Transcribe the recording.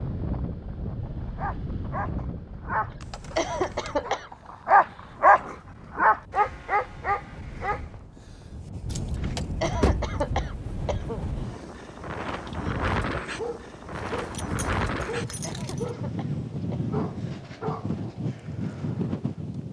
(no speech)